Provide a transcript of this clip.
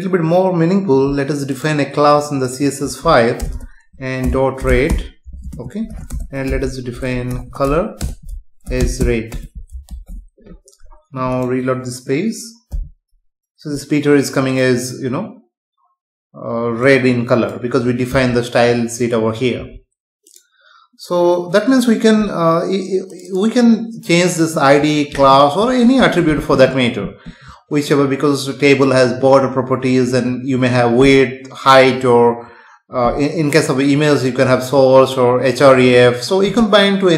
A little bit more meaningful, let us define a class in the CSS file and dot red. Okay, and let us define color as red. Now reload this page. So this Peter is coming as, you know, red in color because we define the style sheet over here. So that means we can change this ID, class, or any attribute for that matter, whichever, because the table has border properties and you may have width, height, or in case of emails you can have source or href. So you can bind to